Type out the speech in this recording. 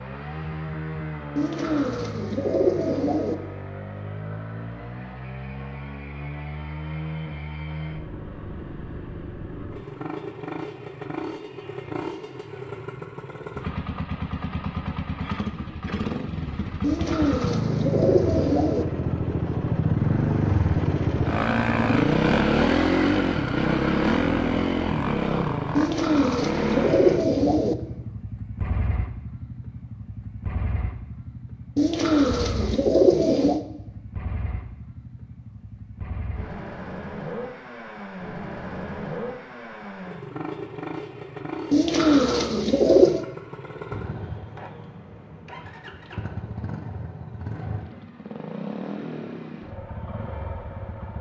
(no speech)